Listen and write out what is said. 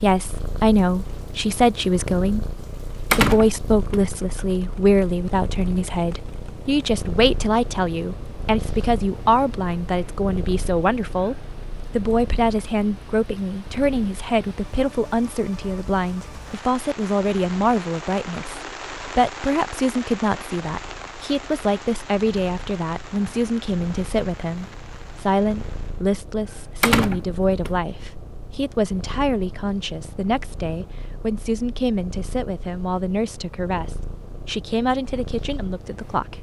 Yes, I know. She said she was going. The boy spoke listlessly, wearily, without turning his head. You just wait till I tell you. And it's because you are blind that it's going to be so wonderful. The boy put out his hand gropingly, turning his head with the pitiful uncertainty of the blind. The faucet was already a marvel of brightness. But perhaps Susan could not see that. Keith was like this every day after that, when Susan came in to sit with him. Silent, listless, seemingly devoid of life. Keith was entirely conscious the next day when Susan came in to sit with him while the nurse took her rest. She came out into the kitchen and looked at the clock.